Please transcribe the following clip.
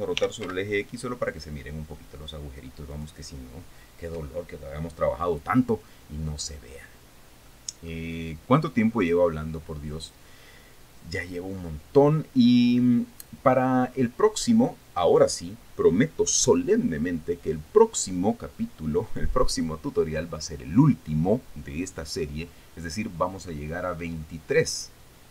rotar sobre el eje X solo para que se miren un poquito los agujeritos. Vamos, que si no, qué dolor que habíamos trabajado tanto y no se vean. ¿Cuánto tiempo llevo hablando, por Dios? Ya llevo un montón. Y para el próximo, ahora sí, prometo solemnemente que el próximo capítulo, el próximo tutorial va a ser el último de esta serie. Es decir, vamos a llegar a 23